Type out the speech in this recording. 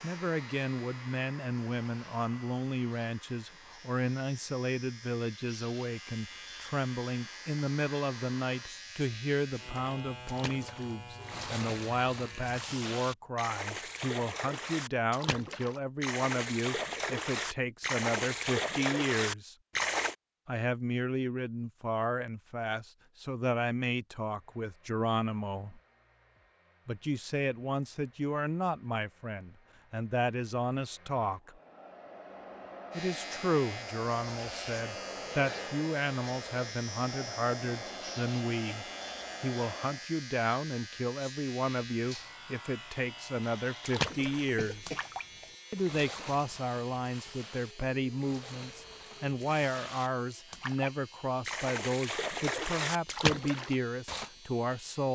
Never again would men and women on lonely ranches or in isolated villages awaken, trembling, in the middle of the night to hear the pound of ponies' hoofs and the wild Apache war cry, "He will hunt you down and kill every one of you if it takes another 50 years." I have merely ridden far and fast so that I may talk with Geronimo. But you say at once that you are not my friend, and that is honest talk. "It is true," Geronimo said, "that few animals have been hunted harder than we. He will hunt you down and kill every one of you if it takes another 50 years. Why do they cross our lines with their petty movements, and why are ours never crossed by those which perhaps would be dearest to our souls?"